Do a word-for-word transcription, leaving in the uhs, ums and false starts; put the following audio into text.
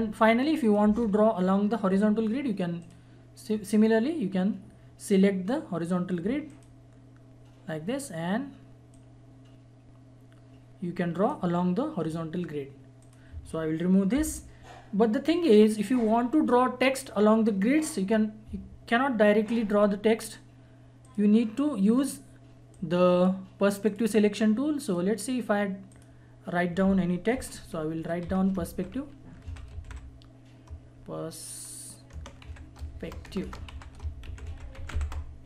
And finally, if you want to draw along the horizontal grid, you can similarly you can select the horizontal grid like this, and you can draw along the horizontal grid. So I will remove this. But the thing is, if you want to draw text along the grids, you can you cannot directly draw the text. You need to use the perspective selection tool. So let's see if I write down any text. So I will write down perspective perspective